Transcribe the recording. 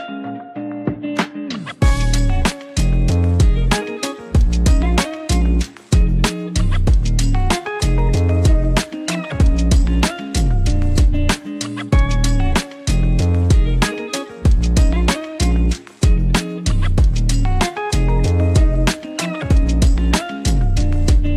(no speech)